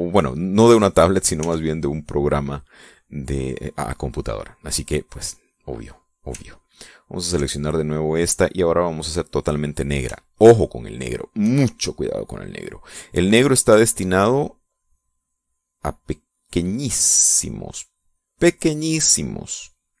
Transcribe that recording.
bueno, no de una tablet, sino más bien de un programa a computadora. Así que, pues, obvio. Vamos a seleccionar de nuevo esta y ahora vamos a hacer totalmente negra. Ojo con el negro, mucho cuidado con el negro. El negro está destinado a pequeñísimos